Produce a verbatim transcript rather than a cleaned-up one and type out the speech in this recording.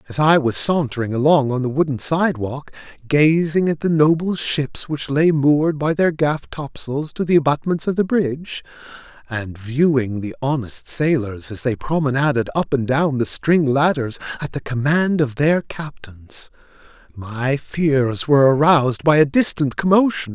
as I was sauntering along on the wooden sidewalk, gazing at the noble ships which lay moored by their gaff topsails to the abutments of the bridge, and viewing the honest sailors as they promenaded up and down the string ladders at the command of their captains, my fears were aroused by a distant commotion.